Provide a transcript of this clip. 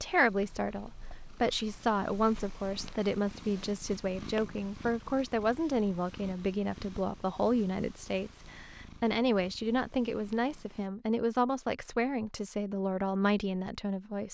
terribly startled. But she saw at once, of course, that it must be just his way of joking, for of course there wasn't any volcano big enough to blow up the whole United States. And anyway, she did not think it was nice of him, and it was almost like swearing to say the Lord Almighty in that tone of voice.